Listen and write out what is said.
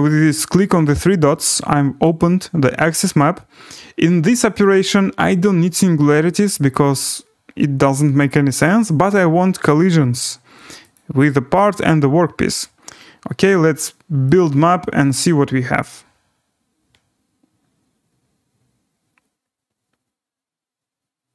With this click on the 3 dots, I've opened the axis map. In this operation, I don't need singularities because it doesn't make any sense, but I want collisions with the part and the workpiece. Okay, let's build map and see what we have.